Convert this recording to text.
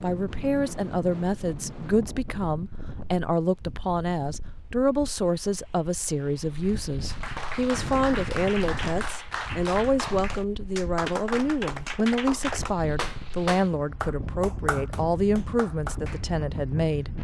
By repairs and other methods, goods become, and are looked upon as, durable sources of a series of uses. He was fond of animal pets and always welcomed the arrival of a new one. When the lease expired, the landlord could appropriate all the improvements that the tenant had made.